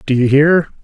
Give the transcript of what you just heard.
Do you hear?